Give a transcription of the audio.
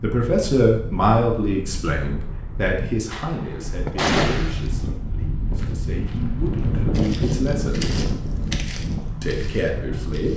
The professor mildly explained that His Highness had been graciously pleased to say he wouldn't leave his lessons. "Take care, Flip!"